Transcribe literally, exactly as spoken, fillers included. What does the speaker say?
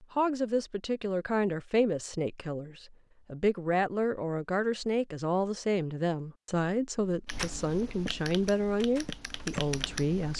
Hogs of this particular kind are famous snake killers. A big rattler or a garter snake is all the same to them. Side so that the sun can shine better on you? The old tree asked